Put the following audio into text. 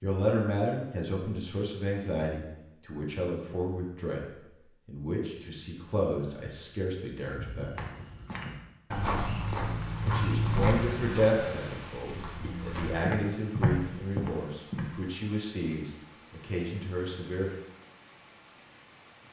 Your letter, madam, has opened a source of anxiety to which I look forward with dread, and which, to see closed, I scarcely dare expect. That she is mourned at her death, I have been told, that the agonies of grief and remorse with which she was seized occasioned her severe